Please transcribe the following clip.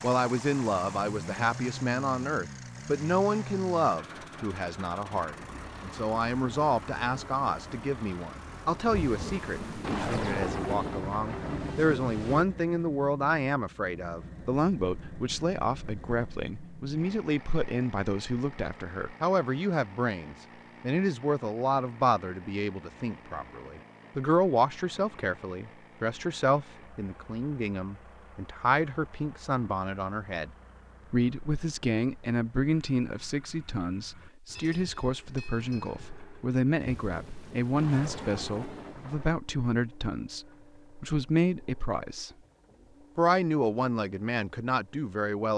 While I was in love, I was the happiest man on earth, but no one can love who has not a heart, and so I am resolved to ask Oz to give me one. I'll tell you a secret, he continued as he walked along. There is only one thing in the world I am afraid of. The longboat, which lay off at grappling, was immediately put in by those who looked after her. However, you have brains, and it is worth a lot of bother to be able to think properly. The girl washed herself carefully, dressed herself in the clean gingham, and tied her pink sunbonnet on her head. Reed, with his gang and a brigantine of 60 tons, steered his course for the Persian Gulf, where they met a grab, a one-mast vessel of about 200 tons, which was made a prize. For I knew a one-legged man could not do very well